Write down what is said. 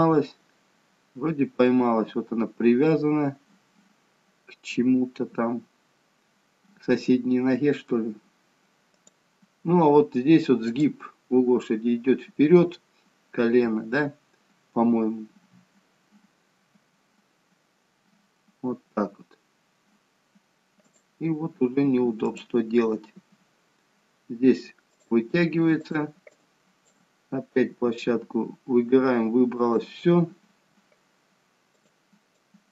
Вроде поймалась. Вот она привязана к чему-то там. К соседней ноге, что ли. Ну, а вот здесь вот сгиб у лошади идет вперед. Колено, да? По-моему. Вот так вот. И вот уже неудобство делать. Здесь вытягивается. Опять площадку выбираем. Выбралось все.